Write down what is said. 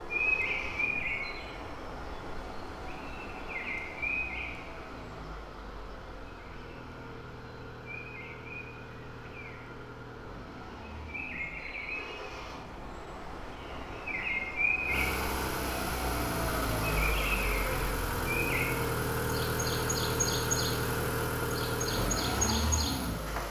(no speech)